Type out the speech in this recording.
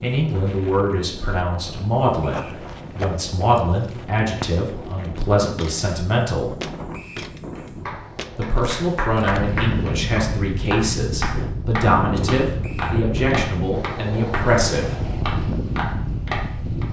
In England the word is pronounced maudlin. When it's maudlin, adjective, unpleasantly sentimental. The personal pronoun in English has three cases: the dominative, the objectionable, and the oppressive.